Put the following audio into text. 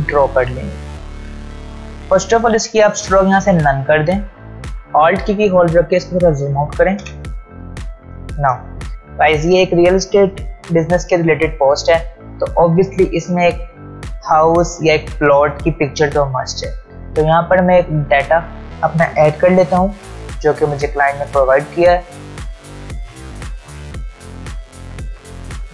Draw कर लेंगे। First of all इसकी आप स्ट्रोक यहाँ से नन कर दें, ऑल्ट की होल्ड रख के इसको थोड़ा जूम आउट करें। नाउ गाइस ये एक रियल एस्टेट बिजनेस के रिलेटेड पोस्ट है, तो ऑब्वियसली इसमें एक हाउस या एक प्लॉट की पिक्चर तो मस्ट है। तो यहाँ पर मैं एक डाटा अपना ऐड कर लेता हूँ जो कि मुझे क्लाइंट ने प्रोवाइड किया है।